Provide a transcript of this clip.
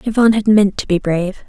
Yvonne had meant to be brave.